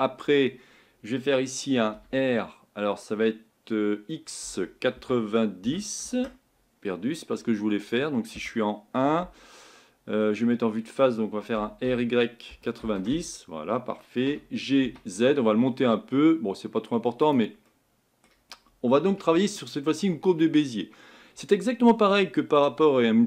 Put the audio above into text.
Après, je vais faire ici un R. Alors, ça va être X90. Perdu, c'est pas ce que je voulais faire. Donc, si je suis en 1, je vais mettre en vue de face. Donc, on va faire un RY90. Voilà, parfait. GZ, on va le monter un peu. Bon, c'est pas trop important, mais on va donc travailler sur cette fois-ci une courbe de Bézier. C'est exactement pareil que par rapport à une